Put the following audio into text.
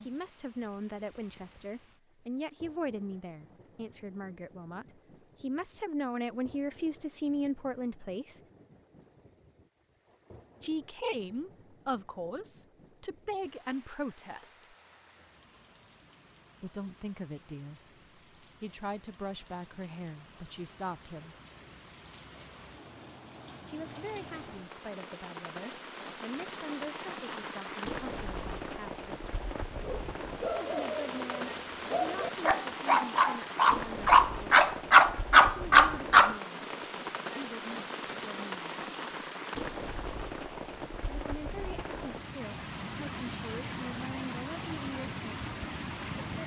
He must have known that at Winchester, and yet he avoided me there, answered Margaret Wilmot. He must have known it when he refused to see me in Portland Place. He came, of course, to beg and protest. But don't think of it, dear. He tried to brush back her hair, but she stopped him. She looked very happy in spite of the bad weather, and Miss Dunbar suffered herself to be comforted by her half-sister. If he had been a good man, he would not think of giving so much beyond her support. She was not a good man. He was not a good man. He had been in very excellent spirits, smoking cheroots and admiring the lovely English landscape, despite